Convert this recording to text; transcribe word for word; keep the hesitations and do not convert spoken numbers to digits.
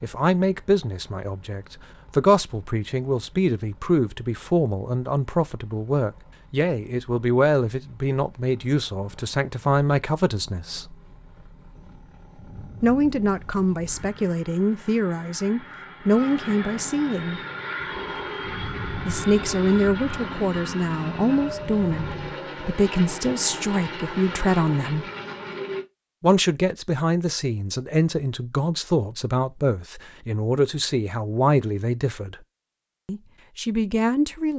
If I make business my object, the gospel preaching will speedily prove to be formal and unprofitable work. Yea, it will be well if it be not made use of to sanctify my covetousness. Knowing did not come by speculating, theorizing. Knowing came by seeing. The snakes are in their winter quarters now, almost dormant, but they can still strike if you tread on them. One should get behind the scenes and enter into God's thoughts about both, in order to see how widely they differed. She began to relate